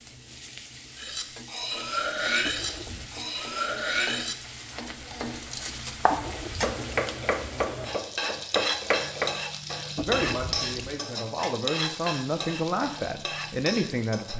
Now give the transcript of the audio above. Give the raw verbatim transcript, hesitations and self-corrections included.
Very much to the amazement of Oliver, he saw nothing to laugh at in anything that